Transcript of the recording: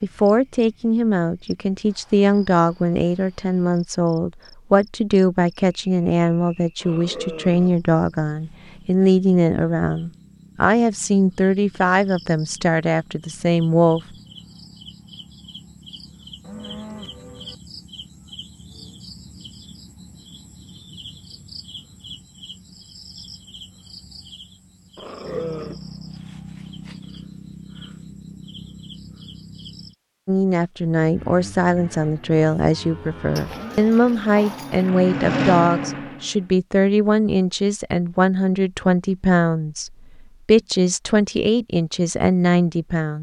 Before taking him out, you can teach the young dog when 8 or 10 months old what to do by catching an animal that you wish to train your dog on and leading it around. I have seen 35 of them start after the same wolf. After night or silence on the trail, as you prefer. Minimum height and weight of dogs should be 31 inches and 120 pounds. Bitches 28 inches and 90 pounds.